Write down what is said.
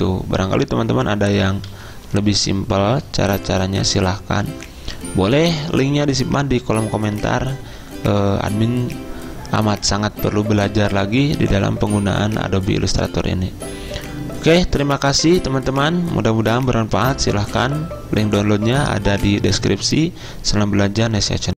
Tuh, barangkali teman-teman ada yang lebih simpel cara-caranya, silahkan. Boleh linknya disimpan di kolom komentar. Admin amat sangat perlu belajar lagi di dalam penggunaan Adobe Illustrator ini. Oke, terima kasih teman-teman, mudah-mudahan bermanfaat. Silahkan link downloadnya ada di deskripsi. Selamat belajar, Nesya Channel.